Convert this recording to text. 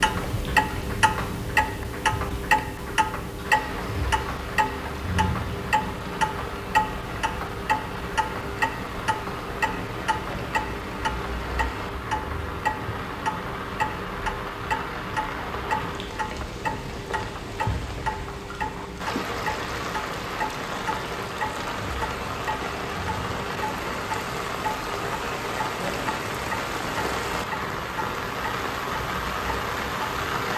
(no speech)